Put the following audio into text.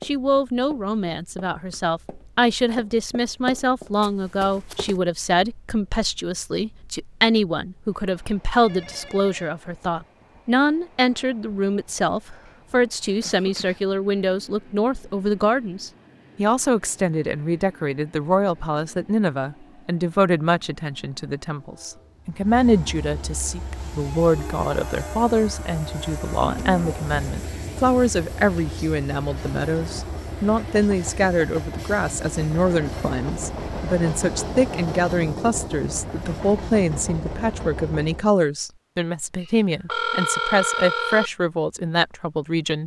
She wove no romance about herself. "I should have dismissed myself long ago," she would have said tempestuously to anyone who could have compelled the disclosure of her thought. None entered the room itself, for its 2 semicircular windows looked north over the gardens. He also extended and redecorated the royal palace at Nineveh, and devoted much attention to the temples, and commanded Judah to seek the Lord God of their fathers, and to do the law and the commandment. Flowers of every hue enameled the meadows, not thinly scattered over the grass as in northern climes, but in such thick and gathering clusters that the whole plain seemed a patchwork of many colors. In Mesopotamia, and suppressed a fresh revolt in that troubled region.